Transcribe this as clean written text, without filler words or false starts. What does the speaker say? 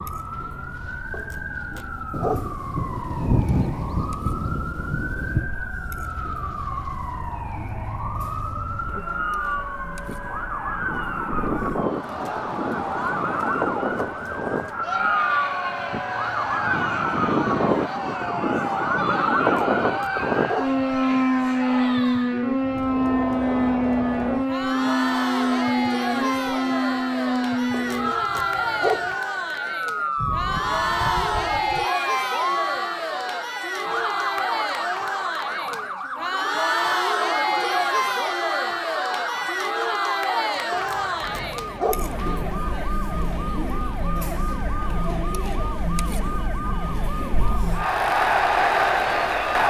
(no speech)